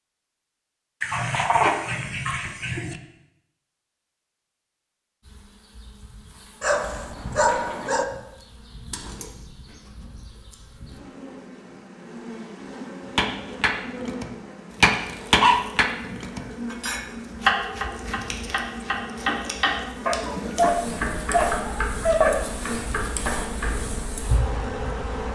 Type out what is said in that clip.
(no speech)